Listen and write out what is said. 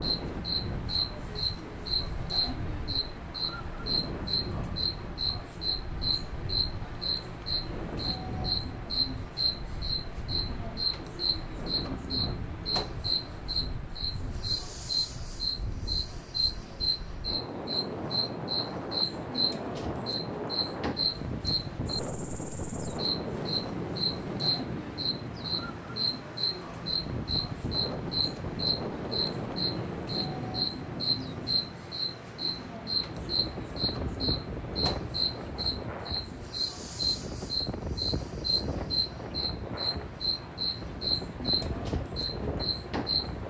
(no speech)